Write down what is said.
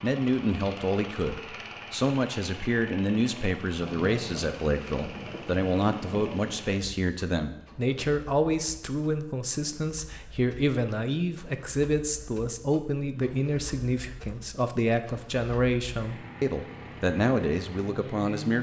Ned Newton helped all he could. So much has appeared in the newspapers of the races at Blakeville that I will not devote much space here to them. Nature always true and consistent, here even naive exhibits to us openly the inner significance of the act of generation. That nowadays we look upon as mere